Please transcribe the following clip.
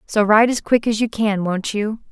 So ride as quick as you can, won't you?